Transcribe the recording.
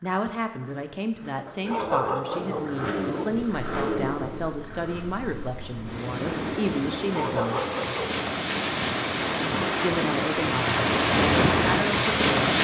Now it happened that I came to that same spot where she had leaned, and flinging myself down, I fell to studying my reflection in the water, even as she had done. Gibbon I opened my eyes, and in a patter of the flood